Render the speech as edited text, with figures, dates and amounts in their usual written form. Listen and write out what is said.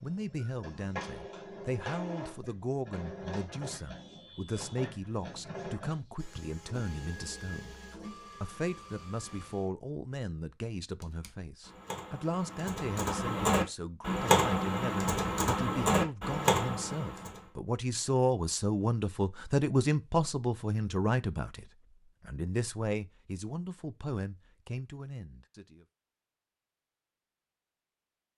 When they beheld Dante, they howled for the Gorgon Medusa with the snaky locks to come quickly and turn him into stone, a fate that must befall all men that gazed upon her face. At last Dante had ascended to so great a height in heaven that he beheld God himself. But what he saw was so wonderful that it was impossible for him to write about it, and in this way his wonderful poem came to an end.